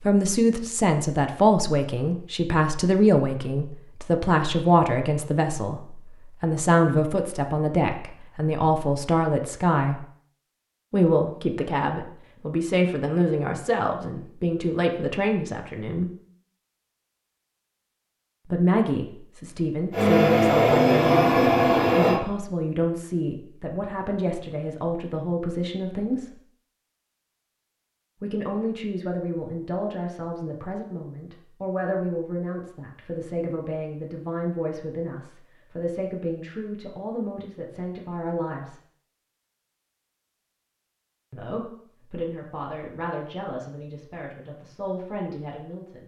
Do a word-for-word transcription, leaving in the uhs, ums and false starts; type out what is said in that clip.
From the soothed sense of that false waking, she passed to the real waking, to the plash of water against the vessel, and the sound of a footstep on the deck, and the awful starlit sky. "We will keep the cab. It will be safer than losing ourselves and being too late for the train this afternoon." "But Maggie," said Stephen, saving himself by her hand, "is it possible you don't see that what happened yesterday has altered the whole position of things? We can only choose whether we will indulge ourselves in the present moment, or whether we will renounce that for the sake of obeying the divine voice within us, for the sake of being true to all the motives that sanctify our lives." "Though," put in her father, rather jealous of any disparagement of the sole friend he had in Milton.